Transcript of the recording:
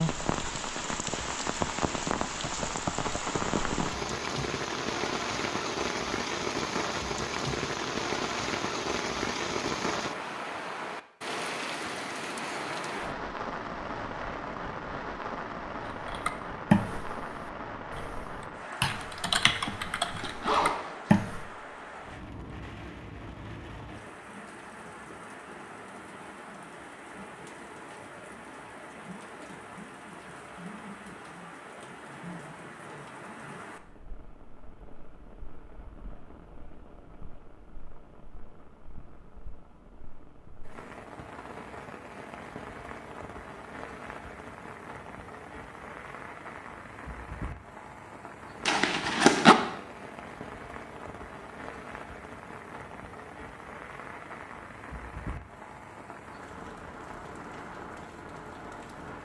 (no speech)